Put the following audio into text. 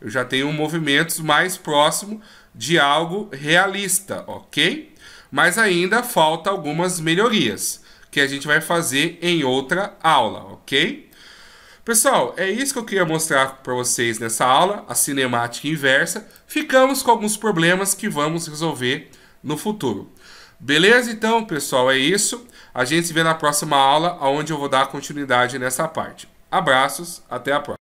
Eu já tenho movimentos mais próximos de algo realista, ok? Mas ainda falta algumas melhorias, que a gente vai fazer em outra aula, ok? Pessoal, é isso que eu queria mostrar para vocês nessa aula, a cinemática inversa. Ficamos com alguns problemas que vamos resolver no futuro. Beleza? Então, pessoal, é isso. A gente se vê na próxima aula, onde eu vou dar continuidade nessa parte. Abraços, até a próxima.